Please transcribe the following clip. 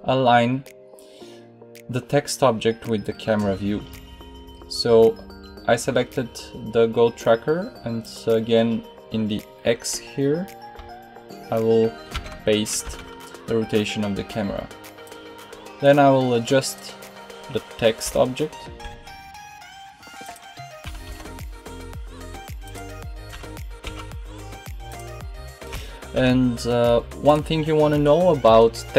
align the text object with the camera view. So I selected the Go Tracker, and again in the X here I will paste the rotation of the camera. Then I will adjust the text object. And one thing you want to know about